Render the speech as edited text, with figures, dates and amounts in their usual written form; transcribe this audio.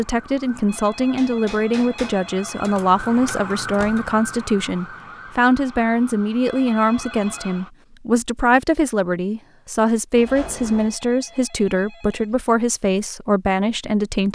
detected in consulting and deliberating with the judges on the lawfulness of restoring the Constitution, found his barons immediately in arms against him, was deprived of his liberty, saw his favorites, his ministers, his tutor, butchered before his face, or banished and detained